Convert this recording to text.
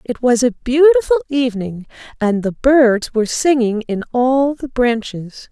It was a beautiful evening, and the birds were singing in all the branches.